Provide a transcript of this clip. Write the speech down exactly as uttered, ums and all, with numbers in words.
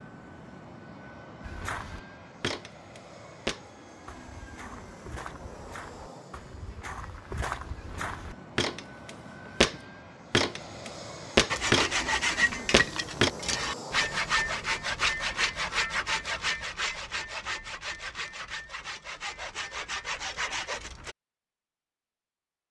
(no speech)